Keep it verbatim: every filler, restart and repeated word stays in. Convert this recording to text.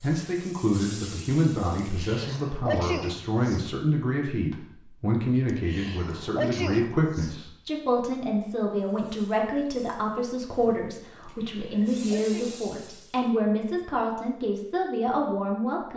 Hence they concluded that the human body possesses the power of destroying a certain degree of heat when communicated with a certain degree of quickness. Mister Fulton and Sylvia went directly to the officers' quarters, which were in the rear of the fort, and where Missus Carleton gave Sylvia a warm welcome.